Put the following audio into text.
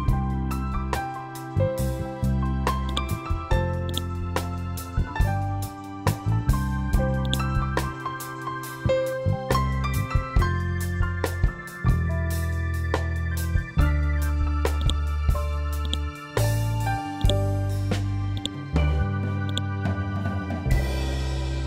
(no speech)